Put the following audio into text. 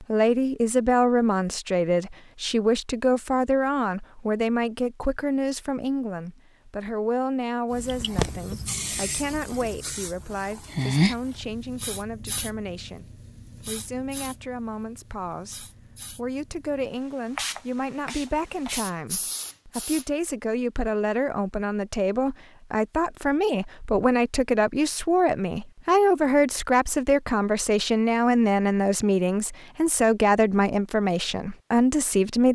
Lady Isabel remonstrated. She wished to go farther on, where they might get quicker news from England, but her will now was as nothing. "I cannot wait," he replied, his tone changing to one of determination. Resuming after a moment's pause, "Were you to go to England, you might not be back in time. A few days ago you put a letter open on the table, I thought for me, but when I took it up you swore at me. I overheard scraps of their conversation now and then in those meetings, and so gathered my information. Undeceived me